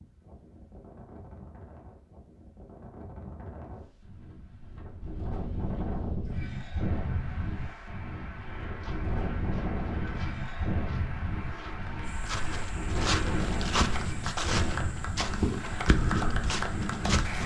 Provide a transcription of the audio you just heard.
(no speech)